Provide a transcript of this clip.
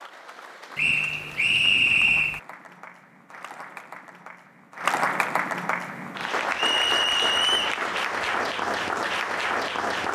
(no speech)